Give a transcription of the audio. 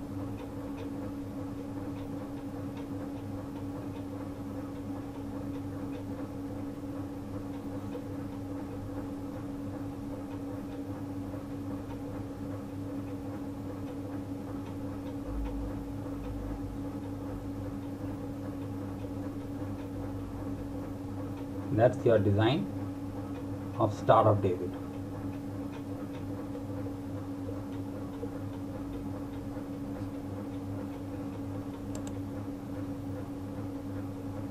That's your design of Star of David.